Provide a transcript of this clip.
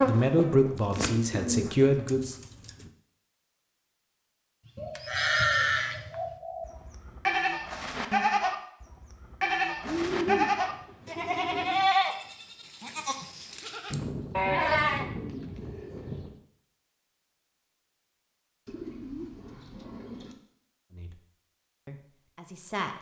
The Meadowbrook Bobseys had secured good. As he sat